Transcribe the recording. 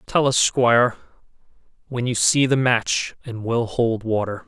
Tell us, squire, when you see the match and will hold water.